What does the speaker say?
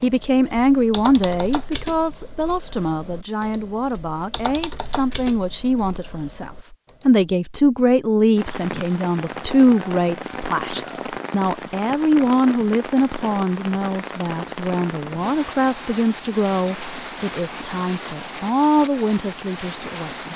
He became angry one day because Belostoma, the giant water bug, ate something which he wanted for himself. And they gave 2 great leaps and came down with 2 great splashes. Now everyone who lives in a pond knows that when the watercress begins to grow, it is time for all the winter sleepers to awaken.